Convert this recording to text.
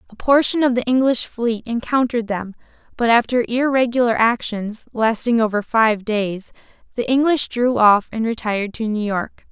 A portion of the English fleet encountered them, but after irregular actions lasting over 5 days, the English drew off and retired to New York.